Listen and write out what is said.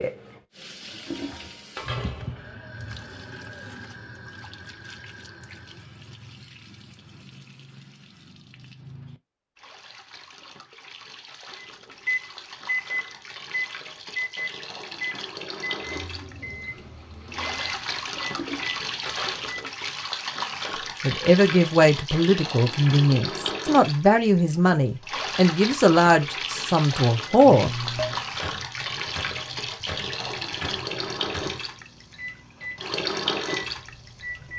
Would ever give way to political convenience, does not value his money, and gives a large sum to a whore.